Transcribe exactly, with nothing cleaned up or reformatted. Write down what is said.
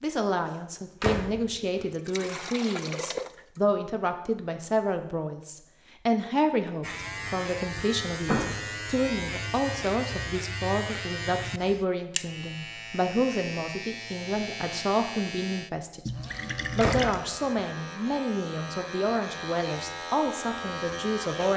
This alliance had been negotiated during three years, though interrupted by several broils, and Henry hoped, from the completion of it, to remove all sorts of discord with that neighbouring kingdom, by whose animosity England had so often been infested. But there are so many, many millions of the Orange dwellers, all sucking the juice of orange